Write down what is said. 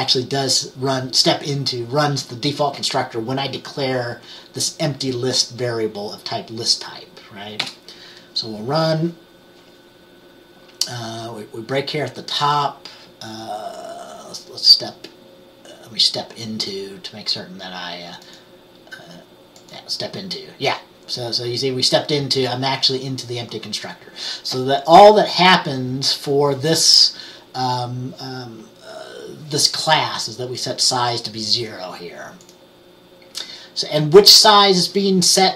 actually does runs the default constructor when I declare this empty list variable of type list type, right? So we'll run, we break here at the top, let me step into to make certain that I step into, yeah. So you see we stepped into, I'm actually into the empty constructor. So that all that happens for this this class is that we set size to be 0 here. So, and which size is being set